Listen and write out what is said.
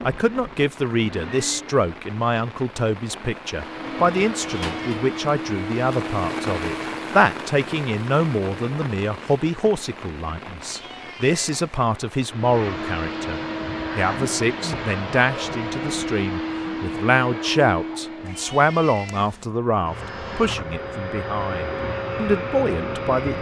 I could not give the reader this stroke in my Uncle Toby's picture by the instrument with which I drew the other parts of it, that taking in no more than the mere hobby-horsical likeness. This is a part of his moral character. The other 6 then dashed into the stream with loud shouts and swam along after the raft, pushing it from behind, rendered buoyant by the